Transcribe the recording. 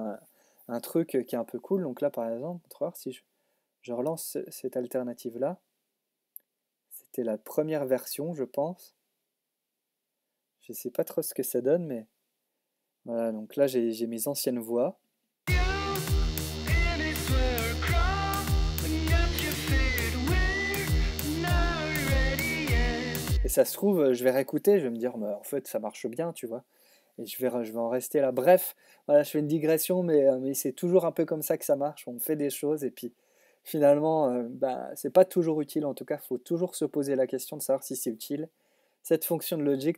un truc qui est un peu cool. Donc là, par exemple, on va voir si je relance cette alternative-là. C'était la première version, je pense. Je ne sais pas trop ce que ça donne, mais voilà. Donc là, j'ai mes anciennes voix. Et ça se trouve, je vais réécouter, je vais me dire, bah, en fait, ça marche bien, tu vois. Et je vais en rester là. Bref, voilà, je fais une digression, mais c'est toujours un peu comme ça que ça marche. On fait des choses et puis finalement, c'est pas toujours utile. En tout cas, il faut toujours se poser la question de savoir si c'est utile. Cette fonction de Logic,